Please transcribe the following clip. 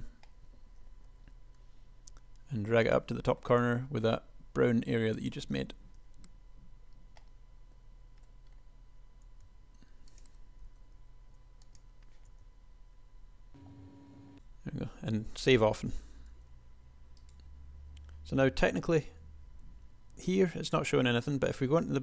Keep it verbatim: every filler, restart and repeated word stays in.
and drag it up to the top corner with that brown area that you just made. There we go, and save often. So now technically here it's not showing anything, but if we go into the